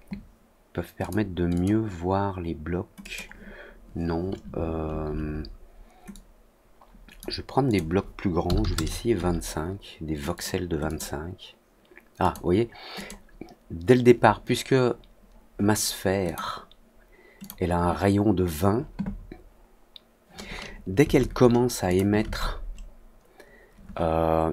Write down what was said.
peuvent permettre de mieux voir les blocs. Non. Je vais prendre des blocs plus grands. Je vais essayer 25. Des voxels de 25. Ah, vous voyez, dès le départ, puisque ma sphère, elle a un rayon de 20, dès qu'elle commence à émettre